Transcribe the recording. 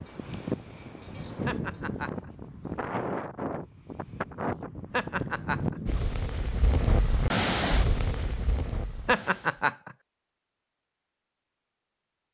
(no speech)